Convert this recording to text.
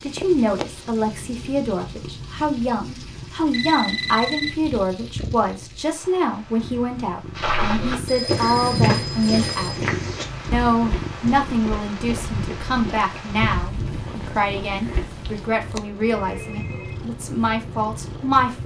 Did you notice, Alexei Fyodorovich, how young Ivan Fyodorovich was just now when he went out? And he said all that and went out. No, nothing will induce him to come back now, he cried again, regretfully realizing it. It's my fault, my fault.